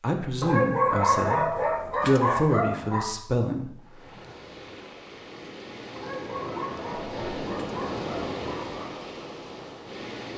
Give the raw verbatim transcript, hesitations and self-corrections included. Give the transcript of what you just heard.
"I presume," I said, "you have authority for this spelling."